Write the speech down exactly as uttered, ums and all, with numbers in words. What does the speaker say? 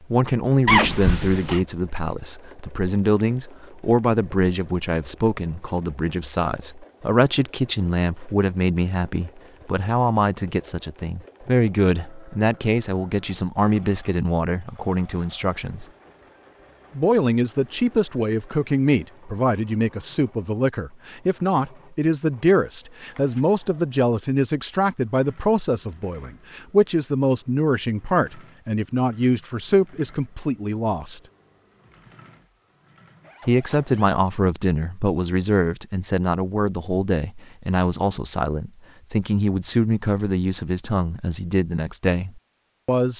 One can only reach them through the gates of the palace, the prison buildings, or by the bridge of which I have spoken, called the Bridge of Sighs. A wretched kitchen lamp would have made me happy, but how am I to get such a thing? Very good. In that case, I will get you some army biscuit and water, according to instructions. Boiling is the cheapest way of cooking meat, provided you make a soup of the liquor. If not, it is the dearest, as most of the gelatin is extracted by the process of boiling, which is the most nourishing part, and if not used for soup, is completely lost. He accepted my offer of dinner, but was reserved and said not a word the whole day, and I was also silent, thinking he would soon recover the use of his tongue as he did the next day. Was